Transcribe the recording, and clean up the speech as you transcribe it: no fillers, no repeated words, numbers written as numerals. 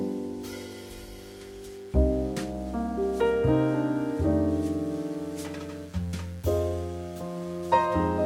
(no speech)